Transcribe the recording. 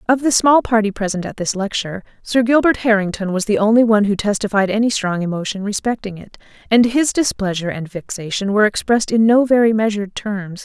Of the small party present at this lecture, Sir Gilbert Harrington was the only one who testified any strong emotion respecting it, and his displeasure and vexation were expressed in no very measured terms.